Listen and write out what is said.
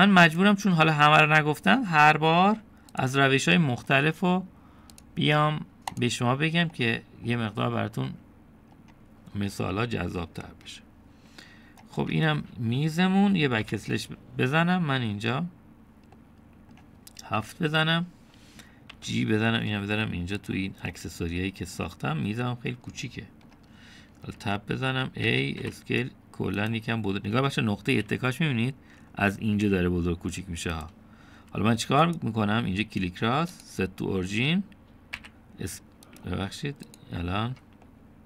من مجبورم چون حالا همه رو نگفتم هر بار از روش‌های مختلف رو بیام به شما بگم که یه مقدار براتون مثالا جذاب تر بشه. خب اینم میزمون، یه بک اسلش بزنم من اینجا 7 بزنم، جی بزنم، اینم بزنم اینجا تو این اکسسوریایی که ساختم. میزم خیلی کوچیکه، حالا تب بزنم ای اسکیل کلا یکم بزرگ. نگاه بچه نقطه اتکاش میبینید از اینجا داره بزرگ کوچیک میشه ها. حالا من چیکار میکنم؟ اینجا کلیک راست، ست تو اورجین، ببخشید الان